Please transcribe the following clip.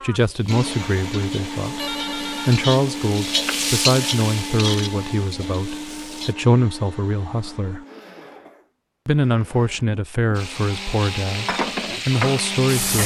She jested most agreeably, they thought, and Charles Gould, besides knowing thoroughly what he was about, had shown himself a real hustler. It had been an unfortunate affair for his poor dad, and the whole story to